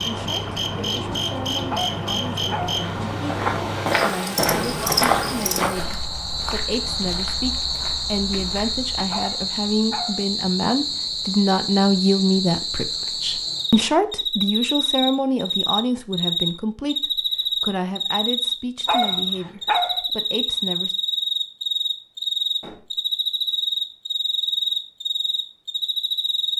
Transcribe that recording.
But apes never speak, and the advantage I had of having been a man did not now yield me that privilege. In short, the usual ceremony of the audience would have been complete could I have added speech to my behavior, but apes never speak.